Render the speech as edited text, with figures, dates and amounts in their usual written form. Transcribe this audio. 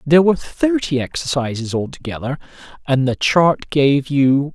There were 30 exercises altogether, and the chart gave you